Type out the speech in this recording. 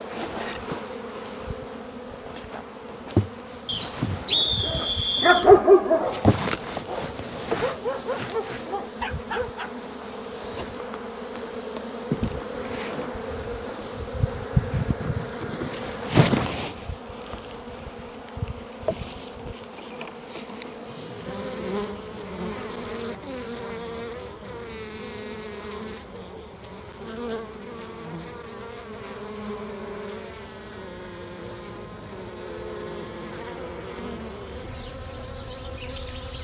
(no speech)